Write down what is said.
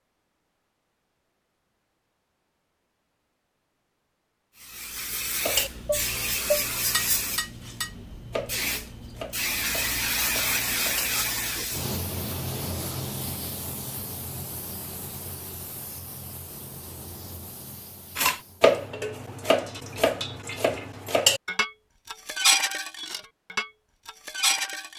(no speech)